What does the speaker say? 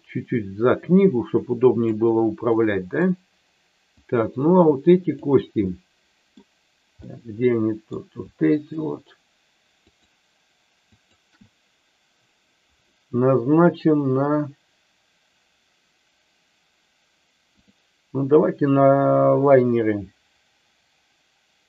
чуть-чуть за книгу, чтобы удобнее было управлять, да? Так, ну а вот эти кости, где они тут? Вот эти вот. Назначим на... Ну давайте на лайнеры.